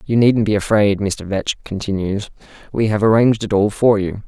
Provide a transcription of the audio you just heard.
"You needn't be afraid," Mr. Vetch continues. "We have arranged it all for you.